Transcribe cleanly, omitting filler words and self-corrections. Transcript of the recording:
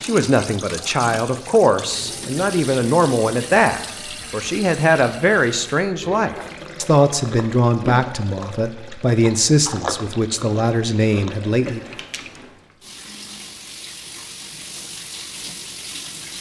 She was nothing but a child, of course, and not even a normal one at that, for she had had a very strange life. His thoughts had been drawn back to Moffat by the insistence with which the latter's name had lately